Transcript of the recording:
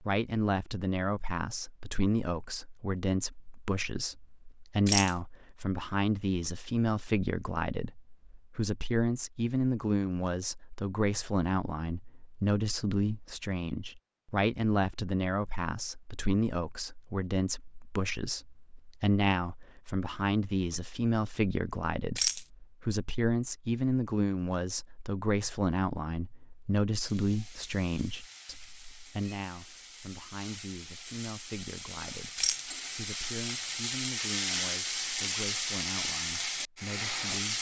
Right and left of the narrow pass between the oaks were dense bushes, and now from behind these a female figure glided, whose appearance even in the gloom was, though graceful in outline, noticeably strange. Right and left of the narrow pass between the oaks were dense bushes, and now from behind these a female figure glided, whose appearance even in the gloom was, though graceful in outline, noticeably strange. And now from behind these a female figure glided, whose appearance even in the gloom was, though graceful in outline, noticeably